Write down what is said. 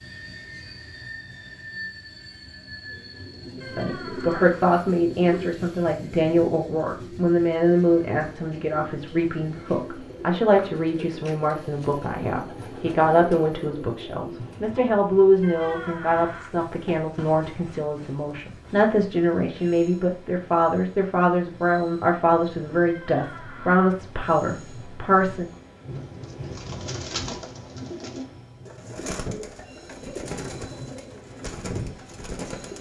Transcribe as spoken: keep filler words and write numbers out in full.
The Hurt Sauce made answer something like Daniel O'Rourke when the Man in the Moon asked him to get off his reaping hook. I should like to read you some remarks in a book I have. He got up and went to his bookshelves. Mister Hale blew his nose and got up to snuff the candles in order to conceal his emotion. Not this generation, maybe, but their fathers. Their fathers browned our fathers to the very dust. Brown as powder. Parson.